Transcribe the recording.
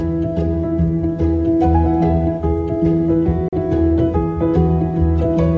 (no speech)